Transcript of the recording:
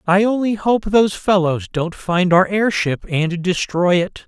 I only hope those fellows don't find our airship and destroy it.